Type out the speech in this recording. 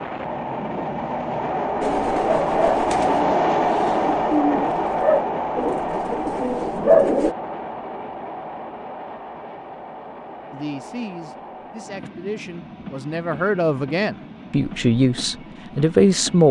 This expedition was never heard of again. Future use, and a very small